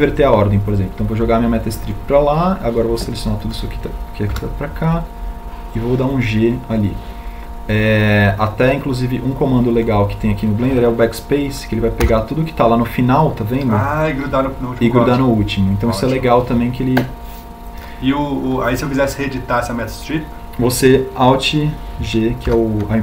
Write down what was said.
inverter a ordem, por exemplo. Então vou jogar minha MetaStrip para lá, agora vou selecionar tudo isso aqui para cá e vou dar um G ali. Até inclusive um comando legal que tem aqui no Blender é o backspace, que ele vai pegar tudo que está lá no final, tá vendo? E grudar no último. E grudar no último. Então isso é legal também que ele... E aí se eu quisesse reeditar essa MetaStrip? Você Alt G, que é a